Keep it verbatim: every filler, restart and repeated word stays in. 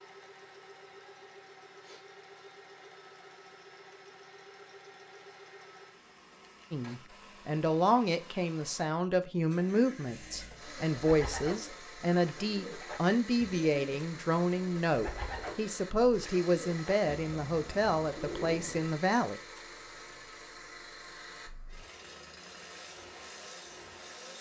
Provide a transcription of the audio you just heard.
And along it came the sound of human movements and voices and a deep, undeviating, droning note. He supposed he was in bed in the hotel at the place in the valley.